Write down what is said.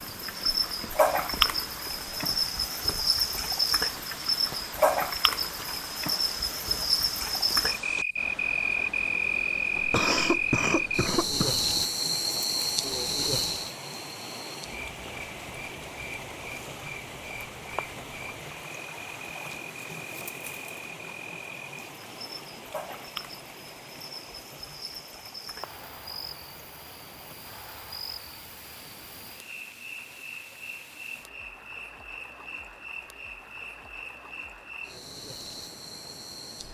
(no speech)